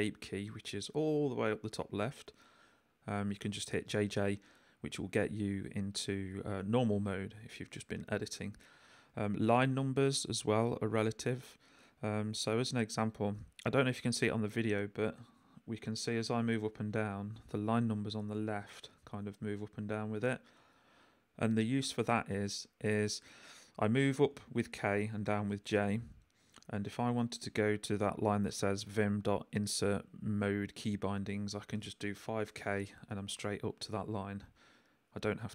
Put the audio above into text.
escape key, which is all the way up the top left. You can just hit JJ, which will get you into normal mode if you've just been editing. Line numbers as well are relative. So as an example, I don't know if you can see it on the video, but we can see as I move up and down, the line numbers on the left kind of move up and down with it. And the use for that is I move up with K and down with J. And if I wanted to go to that line that says vim.insert mode key bindings, I can just do 5K and I'm straight up to that line. I don't have